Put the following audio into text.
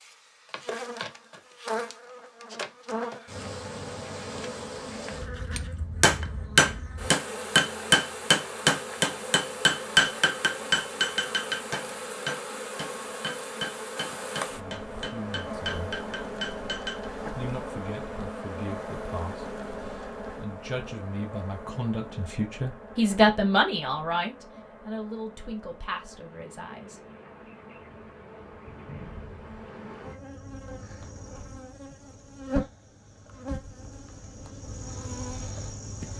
Judge of me by my conduct in future. He's got the money, all right. And a little twinkle passed over his eyes.